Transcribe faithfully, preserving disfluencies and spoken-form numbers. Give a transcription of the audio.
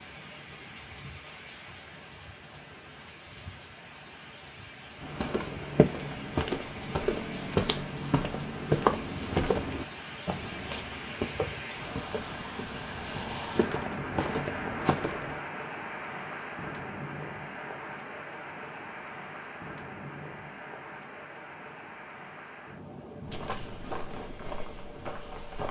(no speech)